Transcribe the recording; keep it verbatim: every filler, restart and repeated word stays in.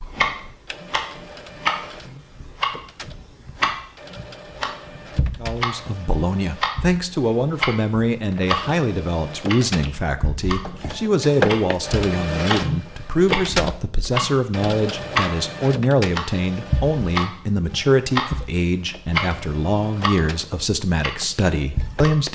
Of Bologna. Thanks to a wonderful memory and a highly developed reasoning faculty, she was able, while still a young maiden, to prove herself the possessor of knowledge that is ordinarily obtained only in the maturity of age and after long years of systematic study. William's